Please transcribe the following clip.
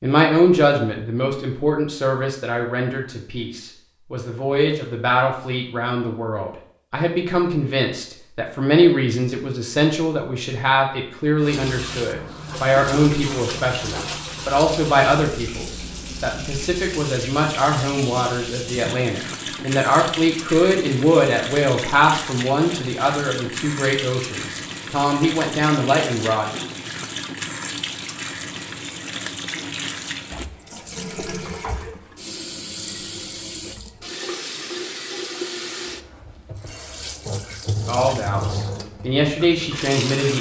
In my own judgment, the most important service that I rendered to peace was the voyage of the battle fleet round the world. I had become convinced that for many reasons it was essential that we should have it clearly understood, by our own people especially, but also by other peoples, that the Pacific was as much our home waters as the Atlantic, and that our fleet could and would at will pass from one to the other of the two great oceans. Tom, he went down the lightning rod. Called out. And yesterday she transmitted the